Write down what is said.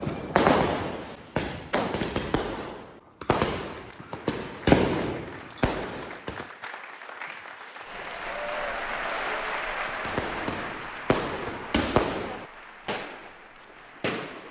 (no speech)